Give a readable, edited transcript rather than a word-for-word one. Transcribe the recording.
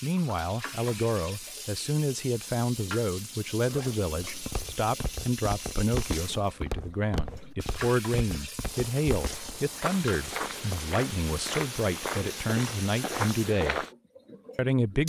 Meanwhile, Alidoro, as soon as he had found the road which led to the village, stopped and dropped Pinocchio softly to the ground. It poured rain, it hailed, it thundered, and the lightning was so bright that it turned the night into day. Spreading a big